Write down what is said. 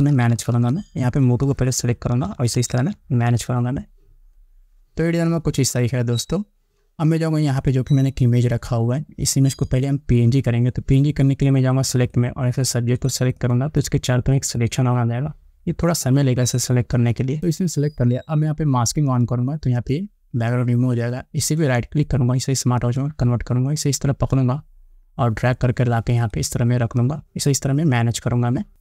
मैं मैनेज करूँगा, मैं यहाँ पे मोटो को पहले सेलेक्ट करूँगा और इसे इस तरह में मैनेज करूँगा मैं। तो वीडियो में कुछ इस तरीके है दोस्तों। अब मैं जाऊँगा यहाँ पे जो कि मैंने एक इमेज रखा हुआ है, इस इमेज को पहले हम PNG करेंगे। तो PNG करने के लिए मैं जाऊँगा सेलेक्ट में और ऐसे सब्जेक्ट को सेलेक्ट करूँगा। तो इसके चारों एक सिलेक्शन आ जाएगा, ये थोड़ा समय लेगा इसे सेलेक्ट करने के लिए। तो इसे सेलेक्ट कर लिया। अब मैं यहाँ पे मास्किंग ऑन करूँगा तो यहाँ पे बैकग्राउंड रिमूव हो जाएगा। इसी पे राइट क्लिक करूँगा, इसे स्मार्ट ऑब्जेक्ट में कन्वर्ट करूँगा। इसे इस तरह पकड़ूंगा और ड्रैग करके ला के यहाँ पे इस तरह में रख लूँगा। इसे इस तरह में मैनेज करूँगा मैं।